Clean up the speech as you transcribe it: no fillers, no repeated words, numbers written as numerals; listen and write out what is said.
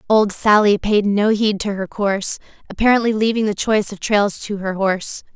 Old Sally paid no heed to her course, apparently leaving the choice of trails to her horse.